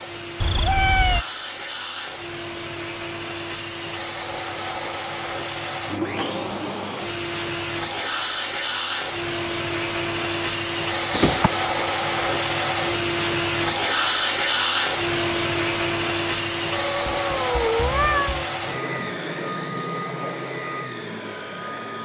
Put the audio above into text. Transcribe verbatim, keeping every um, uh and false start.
(no speech)